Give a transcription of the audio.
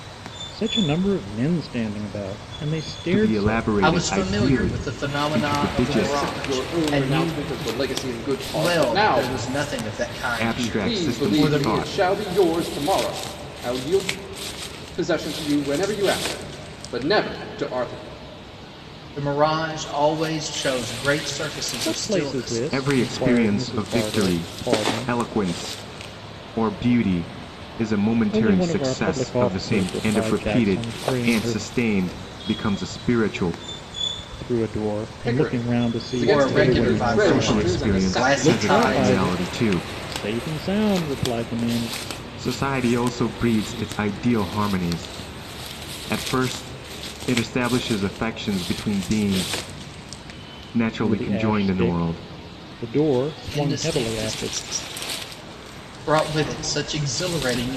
Such a number of men standing about, and they stared. I was familiar with the phenomena of the Mirage, and knew the legacy of good well now there was nothing of that kind. Abstract systems of thought. It shall be yours tomorrow. I will yield possession to you whenever you ask, but never to Arthur. The Mirage always shows great surfaces of stillness. Every experience of victory, eloquence, or beauty is a momentary success of the same, and if repeated and sustained, becomes a spiritual. Through a door and looking around to see or a regular social experience has its reality too. Safe and sound, replied the man. Society also breeds its ideal harmonies. At first, it establishes affections between beings naturally conjoined in the world. The door swung heavily after it, brought with it such exhilarating